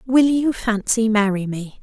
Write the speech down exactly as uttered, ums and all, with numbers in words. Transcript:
Will you fancy marry me?